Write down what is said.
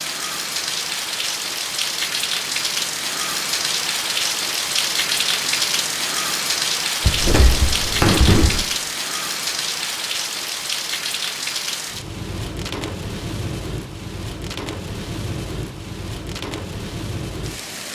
(no speech)